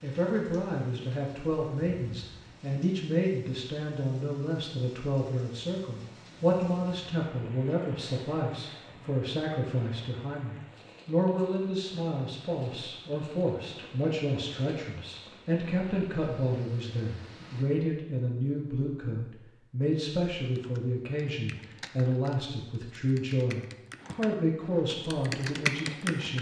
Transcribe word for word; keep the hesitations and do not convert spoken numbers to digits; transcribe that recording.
If every bride was to have twelve maidens, and each maiden to stand on no less than a twelve-yard circle, what modest temple will never suffice for a sacrifice to Hymen? Nor were Linda's smiles false or forced, much less treacherous. And Captain Cutwater was there, radiant in a new blue coat, made specially for the occasion and elastic with true joy, hardly correspond to the education